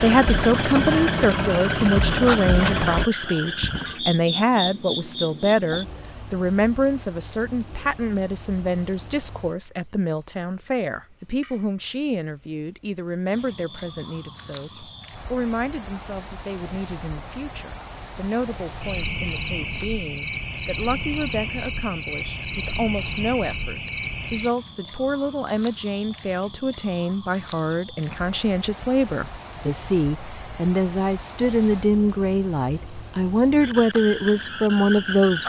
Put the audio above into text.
They had the soap company's circular from which to arrange a proper speech, and they had, what was still better, the remembrance of a certain patent medicine vendor's discourse at the Milltown fair. The people whom she interviewed either remembered their present need of soap, or reminded themselves that they would need it in the future, the notable point in the case being that lucky Rebecca accomplished, with almost no effort, results that poor little Emma Jane failed to attain by hard and conscientious labor. The sea, and as I stood in the dim gray light, I wondered whether it was from one of those